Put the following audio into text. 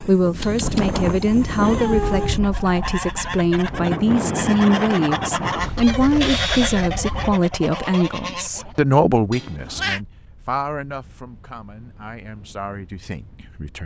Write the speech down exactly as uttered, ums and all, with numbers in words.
We will first make evident how the reflection of light is explained by these same waves, and why it preserves equality of angles. The noble weakness, and far enough from common, I am sorry to think, returned